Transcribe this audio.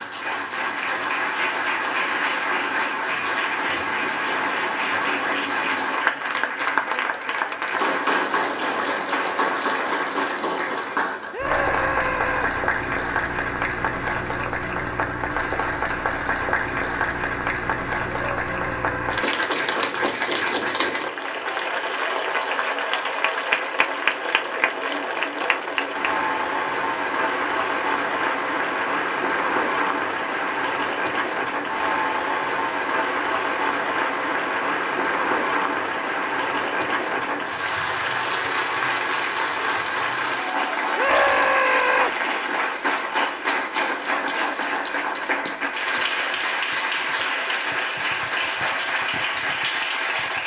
(no speech)